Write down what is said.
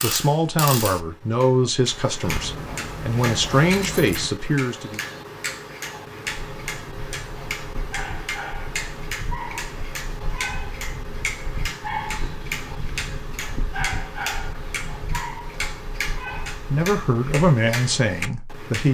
The small-town barber knows his customers, and when a strange face appears to be... Never heard of a man saying